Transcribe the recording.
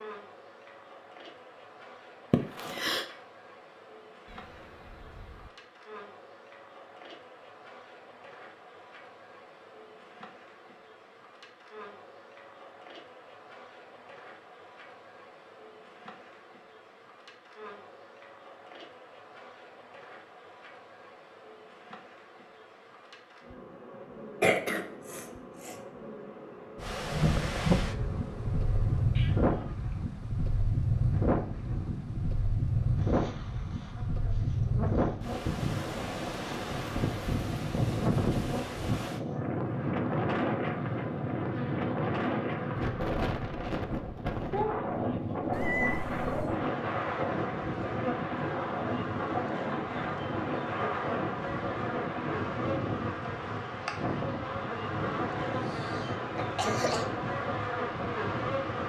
(no speech)